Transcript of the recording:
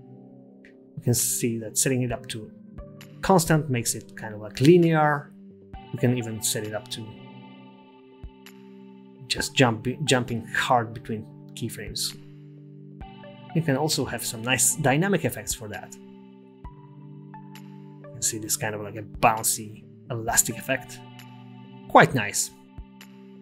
You can see that setting it up to constant makes it kind of like linear. You can even set it up to just jumping hard between keyframes. You can also have some nice dynamic effects for that. You can see this kind of like a bouncy elastic effect. Quite nice.